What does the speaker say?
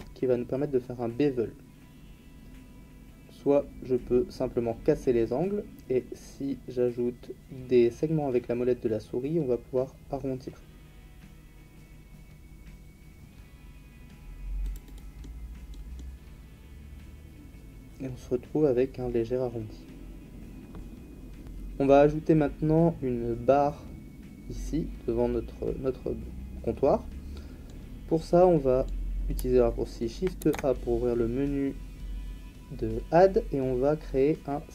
qui va nous permettre de faire un bevel. Soit je peux simplement casser les angles, et si j'ajoute des segments avec la molette de la souris, on va pouvoir arrondir. Et on se retrouve avec un léger arrondi. On va ajouter maintenant une barre ici, devant notre comptoir. Pour ça, on va utiliser le raccourci Shift A pour ouvrir le menu de Add, et on va créer un